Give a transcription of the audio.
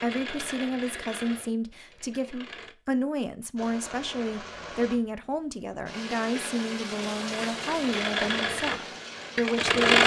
Every proceeding of his cousin seemed to give him annoyance, more especially their being at home together, and Guy seeming to belong more to Hollywood than himself, for which they were